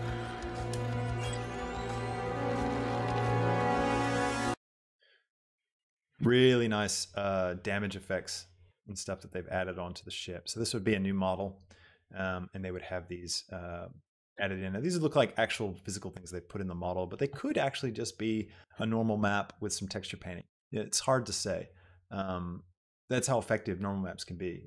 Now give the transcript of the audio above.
Really nice damage effects and stuff that they've added onto the ship. So this would be a new model, and they would have these added in. Now, these look like actual physical things they put in the model, but they could actually just be a normal map with some texture painting. It's hard to say. That's how effective normal maps can be.